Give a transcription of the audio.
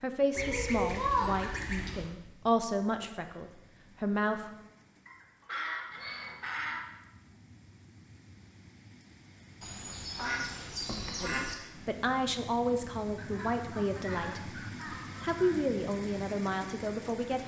Her face was small, white, and thin, also much freckled. Her mouth but I shall always call it the White Way of Delight. Have we really only another mile to go before we get